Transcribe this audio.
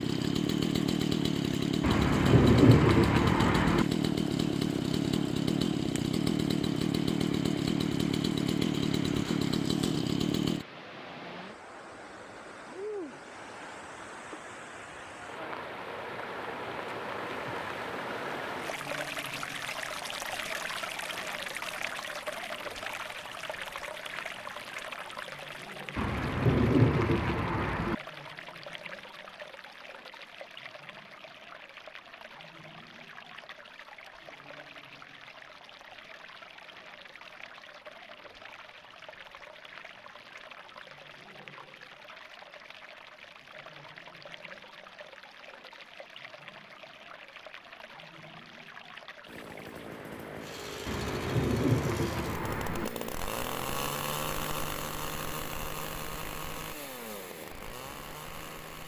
(no speech)